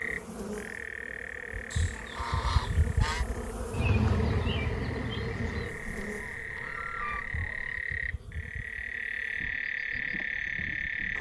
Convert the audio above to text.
(no speech)